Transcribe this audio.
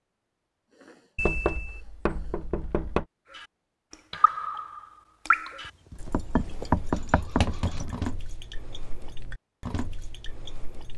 (no speech)